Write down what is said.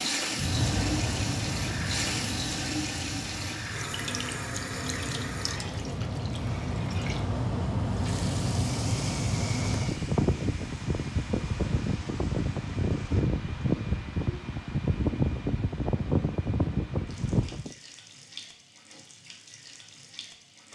(no speech)